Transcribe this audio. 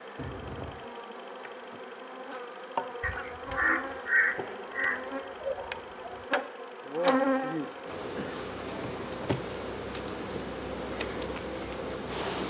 (no speech)